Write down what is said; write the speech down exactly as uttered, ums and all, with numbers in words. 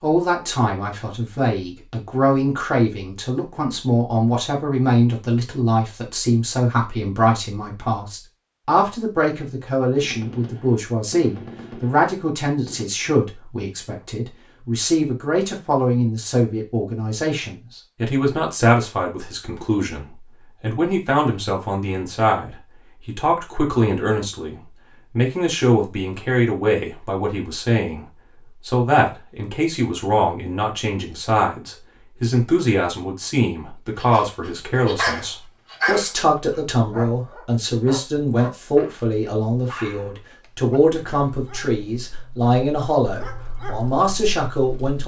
All that time I felt a vague, a growing craving to look once more on whatever remained of the little life that seemed so happy and bright in my past. After the break of the coalition with the bourgeoisie, the radical tendencies should, we expected, receive a greater following in the Soviet organizations. Yet he was not satisfied with his conclusion, and when he found himself on the inside, he talked quickly and earnestly, making a show of being carried away by what he was saying, so that, in case he was wrong in not changing sides, his enthusiasm would seem the cause for his carelessness. Thus tugged at the tumbril, and Sir Risdon went thoughtfully along the field toward a clump of trees lying in a hollow, while Master Shackle went